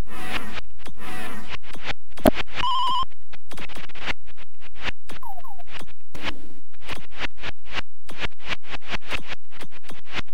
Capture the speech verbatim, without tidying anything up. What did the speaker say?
(no speech)